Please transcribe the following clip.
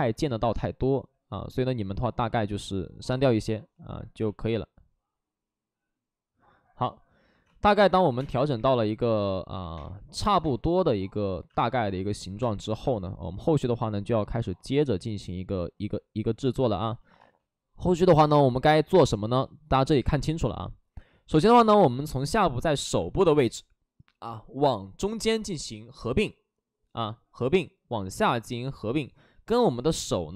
太见得到太多啊，所以呢，你们的话大概就是删掉一些啊就可以了。好，大概当我们调整到了一个差不多的一个大概的一个形状之后呢，我们后续的话呢就要开始接着进行一个制作了啊。后续的话呢，我们该做什么呢？大家这里看清楚了啊。首先的话呢，我们从下部在手部的位置啊往中间进行合并啊，合并往下进行合并，跟我们的手